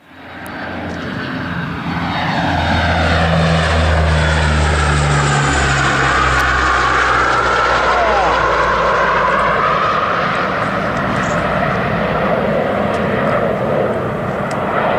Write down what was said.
(no speech)